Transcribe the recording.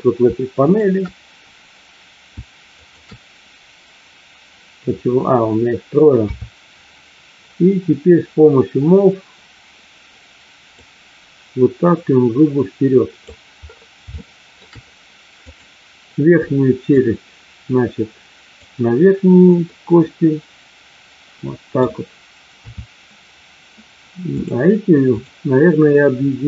тут в этой панели. Почему? У меня их трое. И теперь с помощью Move вытаскиваем зубы вперед. Верхнюю челюсть, значит, на верхние кости. Вот так вот. А эти, наверное, я объединю.